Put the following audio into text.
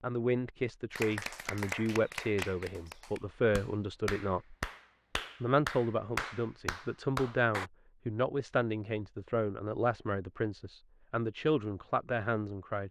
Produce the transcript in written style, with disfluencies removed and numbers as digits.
And the wind kissed the tree, and the dew wept tears over him, but the fir understood it not. And the man told about Humpty Dumpty, that tumbled down, who notwithstanding came to the throne, and at last married the princess. And the children clapped their hands and cried,